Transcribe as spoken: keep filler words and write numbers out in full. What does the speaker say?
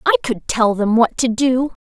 I could tell them what to do.